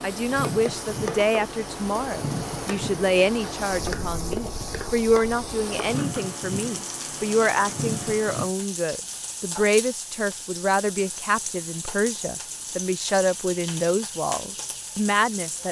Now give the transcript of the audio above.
I do not wish that the day after tomorrow you should lay any charge upon me, for you are not doing anything for me, but you are acting for your own good. The bravest Turk would rather be a captive in Persia than be shut up within those walls. Madness that